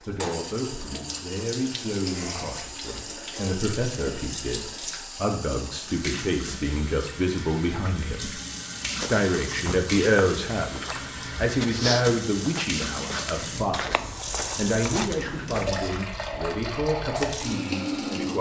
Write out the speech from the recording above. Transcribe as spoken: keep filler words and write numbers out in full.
The door opened very slowly across, and the professor peeked in, Ugdug's stupid face being just visible behind him. Direction of the Earl's house, as it was now the witching hour of five, and I knew I should find him ready for a cup of tea and a